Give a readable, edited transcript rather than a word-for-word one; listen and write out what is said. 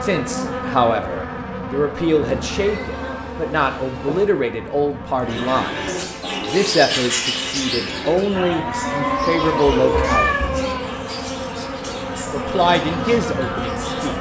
Since, however, the repeal had shaken, but not obliterated old party lines, this effort succeeded only in favorable localities. Replied in his opening speech,